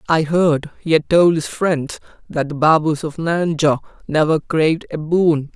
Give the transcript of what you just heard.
I heard he had told his friends that the Babus of Nayanjore never craved a boon.